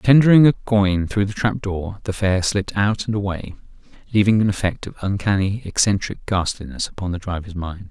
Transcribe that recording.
Tendering a coin through the trapdoor, the fare slipped out and away, leaving an effect of uncanny, eccentric ghastliness upon the driver's mind.